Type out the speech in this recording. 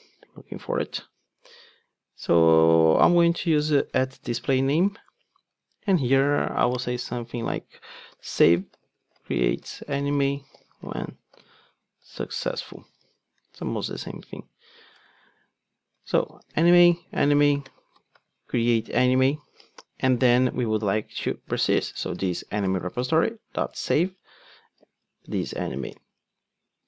looking for it. So I'm going to use it at display name, and here I will say something like save creates anime when successful. It's almost the same thing. So anime create anime, and then we would like to persist. So this anime repository dot save this anime.